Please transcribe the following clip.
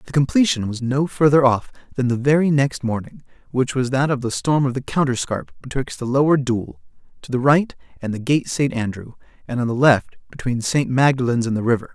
The completion was no further off than the very next morning, which was that of the storm of the counterscarp betwixt the lower Dool, to the right, and the gate St. Andrew, and on the left, between St. Magdalen's and the river.